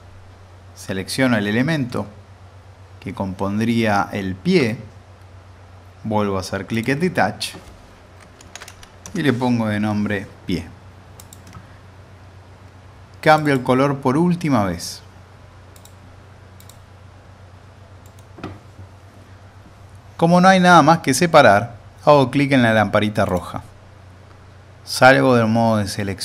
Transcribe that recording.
Selecciono el elemento que compondría el pie, vuelvo a hacer clic en Detach y le pongo de nombre pie. Cambio el color por última vez. Como no hay nada más que separar, hago clic en la lamparita roja. Salgo del modo de selección.